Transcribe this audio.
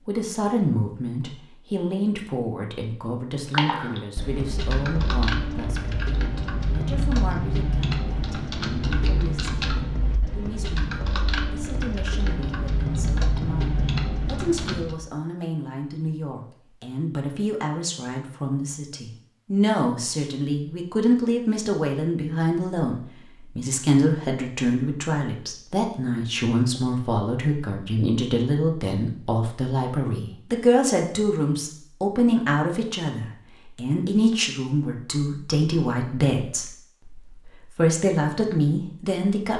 With a sudden movement, he leaned forward and covered the slim fingers with his own long, clasping hand. "I just from Barbie to Canada, from Mrs. King, to Miss Rico, the city machinery had been so demanding. Evansville was on the main line to New York, and but a few hours' ride from the city. No, certainly, we couldn't leave Mr. Whalen behind alone. Mrs. Kendall had returned with dry lips. That night she once more followed her guardian into the little den off the library. The girls had 2 rooms opening out of each other, and in each room were 2 dainty white beds. First they laughed at me, then they got